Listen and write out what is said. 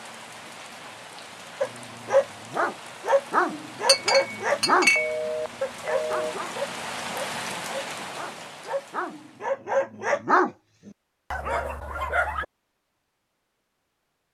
(no speech)